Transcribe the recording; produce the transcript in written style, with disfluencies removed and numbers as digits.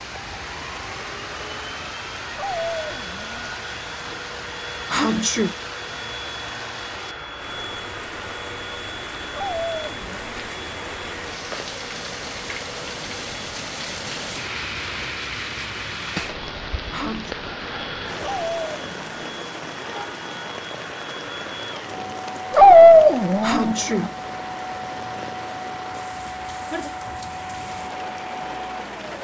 Achoo! Achoo!